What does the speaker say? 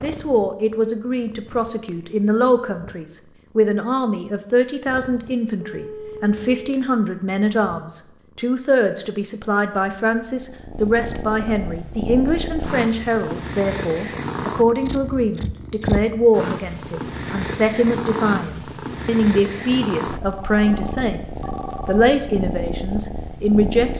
This war it was agreed to prosecute in the Low Countries, with an army of 30,000 infantry and 1,500 men-at-arms, 2/3 to be supplied by Francis, the rest by Henry. The English and French heralds, therefore, according to agreement, declared war against him and set him at defiance, meaning the expedience of praying to saints. The late innovations in rejecting